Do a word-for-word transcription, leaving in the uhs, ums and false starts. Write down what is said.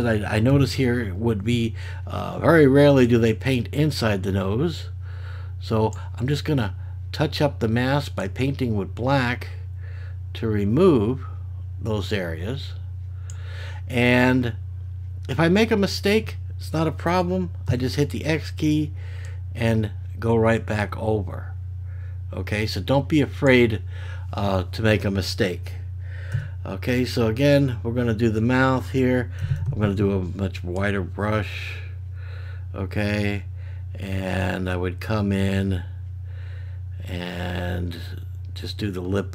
I, I notice here would be uh, very rarely do they paint inside the nose. So I'm just going to touch up the mask by painting with black to remove those areas. And if I make a mistake, it's not a problem. I just hit the X key and go right back over. Okay, so don't be afraid uh, to make a mistake. Okay, so again, we're going to do the mouth here. I'm going to do a much wider brush. Okay, and I would come in and just do the lip